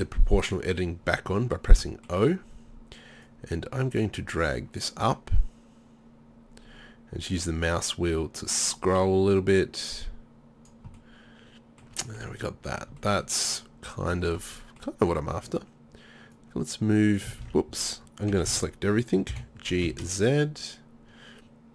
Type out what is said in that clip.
the proportional editing back on by pressing O, and I'm going to drag this up and use the mouse wheel to scroll a little bit. There we got that. That's kind of what I'm after. Let's move, whoops, I'm going to select everything, GZ,